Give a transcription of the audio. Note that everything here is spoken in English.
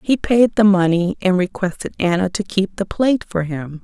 He paid the money and requested Anna to keep the plate for him.